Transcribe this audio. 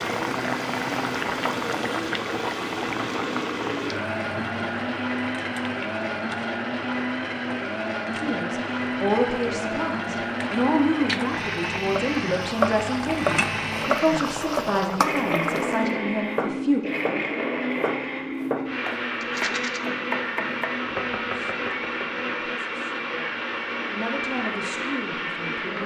All page supplies, and all moved rapidly towards envelopes on dressing tables. The thought of sympathizing hands excited in her a few. Another turn of the screw.